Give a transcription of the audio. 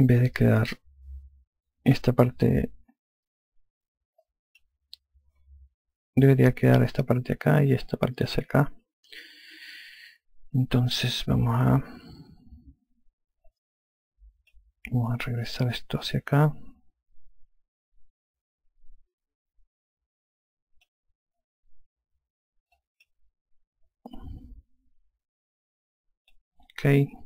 en vez de quedar esta parte, debería quedar esta parte acá y esta parte hacia acá. Entonces vamos a regresar esto hacia acá. Ok.